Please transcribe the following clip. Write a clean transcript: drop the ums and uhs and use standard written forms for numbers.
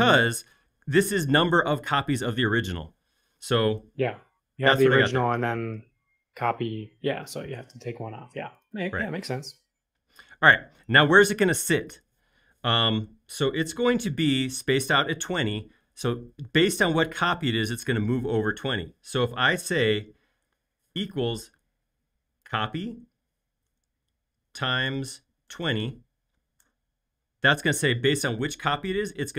because this is number of copies of the original. So yeah, you have the original and then copy. Yeah, so you have to take one off. Yeah, yeah, makes sense. All right, now where's it going to sit? So it's going to be spaced out at 20. So based on what copy it is, it's going to move over 20. So if I say equals copy times 20, that's going to say based on which copy it is, it's going